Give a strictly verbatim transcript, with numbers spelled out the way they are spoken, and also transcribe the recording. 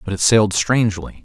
but it sailed strangely.